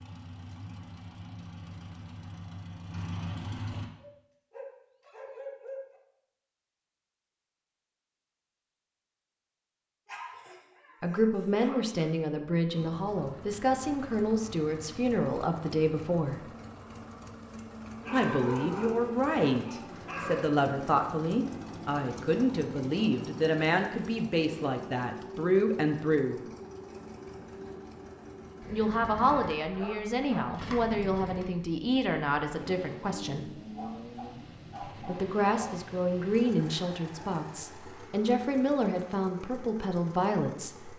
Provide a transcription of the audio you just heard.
A group of men were standing on the bridge in the hollow, discussing Colonel Stewart's funeral of the day before. "I believe you're right," said the lover thoughtfully. "I couldn't have believed that a man could be base like that, through and through." "You'll have a holiday on New Year's anyhow. Whether you'll have anything to eat or not is a different question." But the grass was growing green in sheltered spots, and Geoffrey Miller had found purple-petaled violets